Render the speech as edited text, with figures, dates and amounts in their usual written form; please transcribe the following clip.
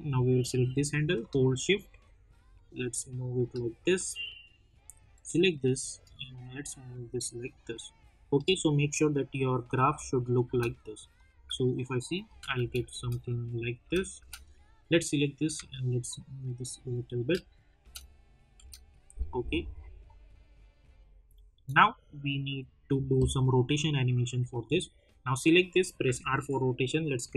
Now we will select this handle, hold shift, let's move it like this, select this, and let's move this like this. Okay, so make sure that your graph should look like this. So if I see, I'll get something like this. Let's select this and let's move this a little bit. Okay, now we need to do some rotation animation for this. Now select this, press R for rotation. Let's